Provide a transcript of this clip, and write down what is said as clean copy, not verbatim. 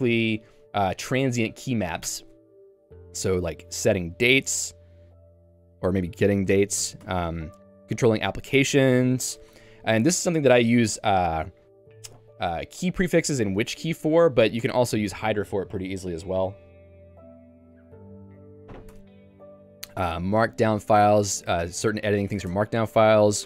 basically transient key maps. So like setting dates, or maybe getting dates, controlling applications. And this is something that I use key prefixes in which key for, but you can also use Hydra for it pretty easily as well. Markdown files, certain editing things from markdown files.